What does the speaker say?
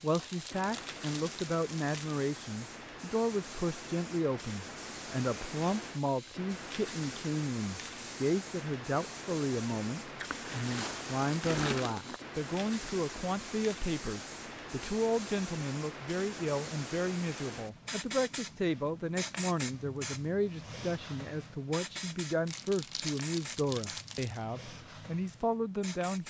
While she sat and looked about in admiration, the door was pushed gently open, and a plump Maltese kitten came in, gazed at her doubtfully a moment, and then climbed on her lap. "They're going through a quantity of papers. The two old gentlemen look very ill and very miserable." At the breakfast table the next morning there was a merry discussion as to what should be done first to amuse Dora. "They have, and he's followed them down